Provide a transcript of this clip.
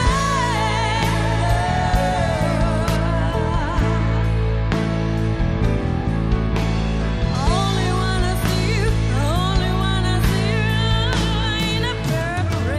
(no speech)